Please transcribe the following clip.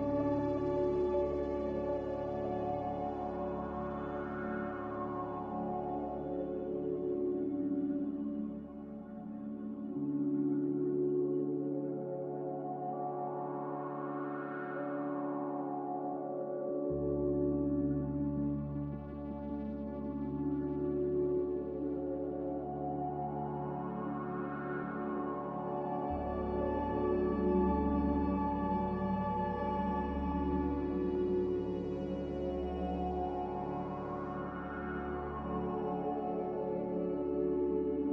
(no speech)